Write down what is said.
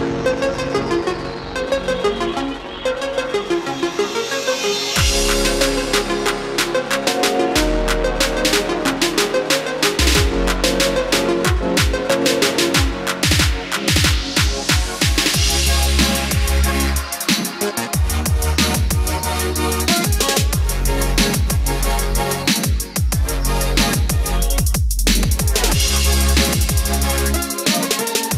(no speech)